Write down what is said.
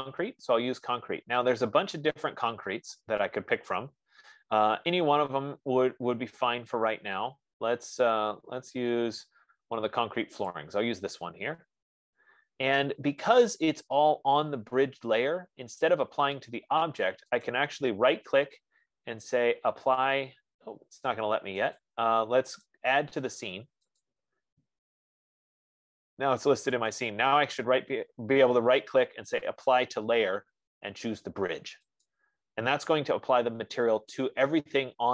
concrete, so I'll use concrete. Now there's a bunch of different concretes that I could pick from. Any one of them would be fine for right now. Let's use one of the concrete floorings. I'll use this one here. And because it's all on the bridged layer, instead of applying to the object, I can actually right click and say apply. Oh, it's not going to let me yet. Let's add to the scene. Now it's listed in my scene. Now I should be able to right click and say apply to layer and choose the bridge. And that's going to apply the material to everything on